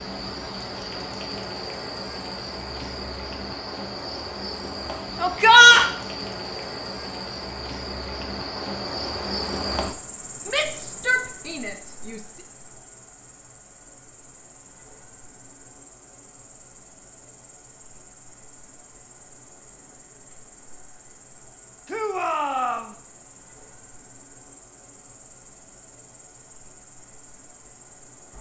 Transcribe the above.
Oh God! Mr. Peanut, you see.